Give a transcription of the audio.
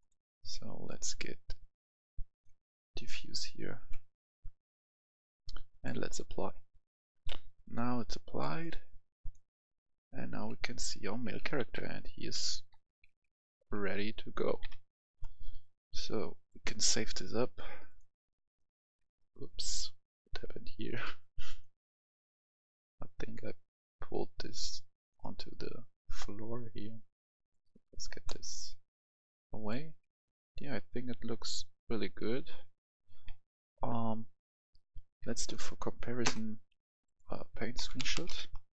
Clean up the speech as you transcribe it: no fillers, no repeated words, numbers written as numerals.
So let's get diffuse here and let's apply. Now it's applied, and now we can see our male character, and he is ready to go. So we can save this up. Oops, what happened here? I think I pulled this onto the floor here. Let's get this away. Yeah, I think it looks really good. Let's do for comparison paint screenshot.